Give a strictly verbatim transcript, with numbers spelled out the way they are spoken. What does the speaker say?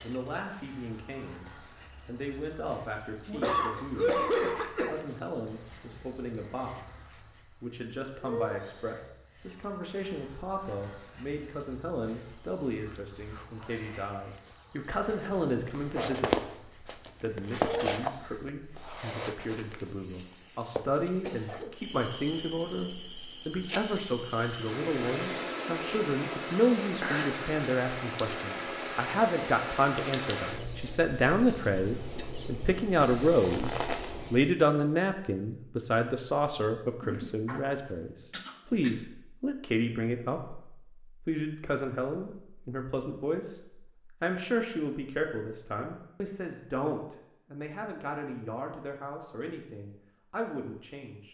and the last evening came, and they went up after tea to read. Cousin Helen was opening a box, which had just come by express. This conversation with Papa made Cousin Helen doubly interesting in Katie's eyes. "Your Cousin Helen is coming to visit us," said Miss Queen curtly, and disappeared into the blue room. "I'll study and keep my things in order, and be ever so kind to the little ones. Now, children, it's no use for you to stand there asking questions. I haven't got time to answer them." She set down the tray, and picking out a rose, laid it on the napkin beside the saucer of crimson raspberries. "Please let Katie bring it up," pleaded Cousin Helen in her pleasant voice. "I am sure she will be careful this time. He says don't, and they haven't got any yard to their house or anything. I wouldn't change."